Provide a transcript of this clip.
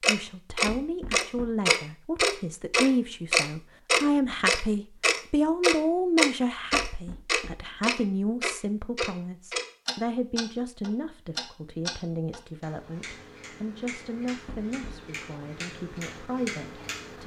You shall tell me at your leisure what it is that grieves you so. I am happy, beyond all measure happy, at having your simple promise." There had been just enough difficulty attending its development, and just enough finesse required in keeping it private,